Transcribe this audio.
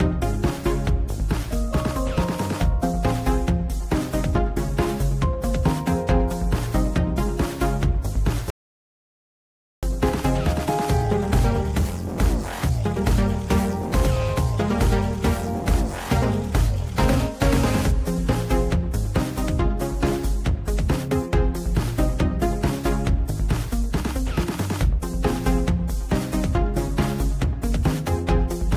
(no speech)